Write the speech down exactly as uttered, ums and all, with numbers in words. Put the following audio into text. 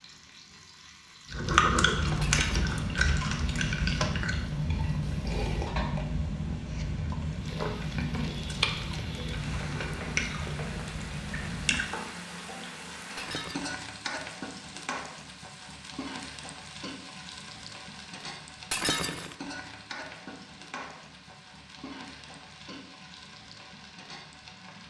(no speech)